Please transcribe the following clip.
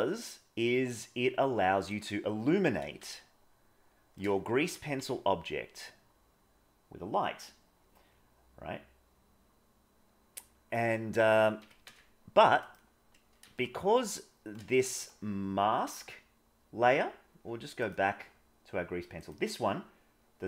does is it allows you to illuminate your grease pencil object with a light, right? And but because this mask layer, we'll just go back to our grease pencil. This one